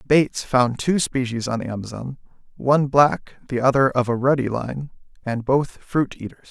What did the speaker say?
Bates found 2 species on the Amazon, one black, the other of a ruddy line, and both fruit eaters.